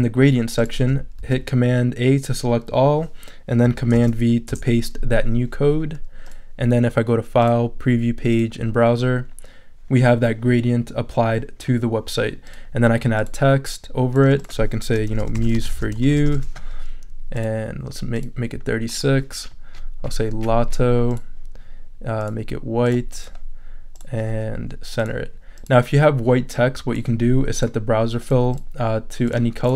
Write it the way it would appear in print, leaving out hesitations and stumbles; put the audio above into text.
In the gradient section, hit Command A to select all, and then Command V to paste that new code. And then if I go to File, Preview Page in browser, we have that gradient applied to the website. And then I can add text over it. So I can say, Muse for you, and let's make it 36. I'll say Lotto, make it white, and center it. Now, if you have white text, what you can do is set the browser fill to any color.